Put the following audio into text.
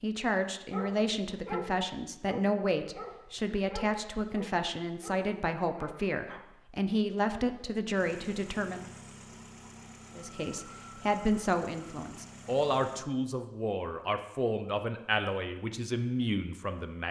He charged, in relation to the confessions, that no weight should be attached to a confession incited by hope or fear, and he left it to the jury to determine this case had been so influenced. All our tools of war are formed of an alloy which is immune from the